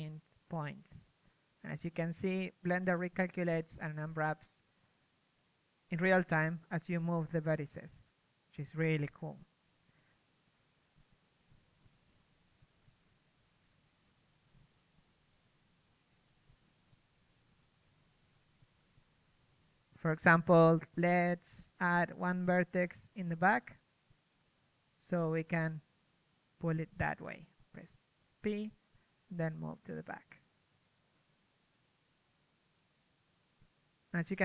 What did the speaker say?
points. And as you can see, Blender recalculates and unwraps in real time as you move the vertices, which is really cool. For example, let's add one vertex in the back so we can pull it that way. Press P, then move to the back. As you can